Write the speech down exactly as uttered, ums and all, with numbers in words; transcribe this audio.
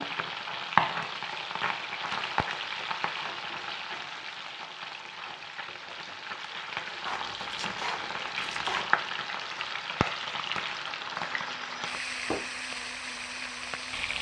(no speech)